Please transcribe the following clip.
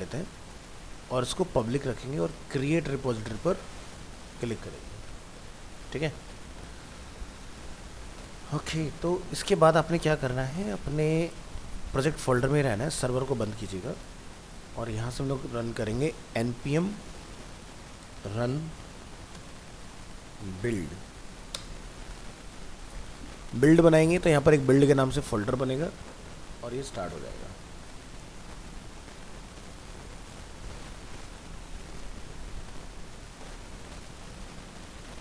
देते हैं और इसको पब्लिक रखेंगे और क्रिएट रिपोजिटरी पर क्लिक करेंगे। ठीक है, ओके। तो इसके बाद आपने क्या करना है, अपने प्रोजेक्ट फोल्डर में रहना है, सर्वर को बंद कीजिएगा और यहाँ से हम लोग रन करेंगे npm run बिल्ड बनाएंगे। तो यहाँ पर एक बिल्ड के नाम से फोल्डर बनेगा और ये स्टार्ट हो जाएगा।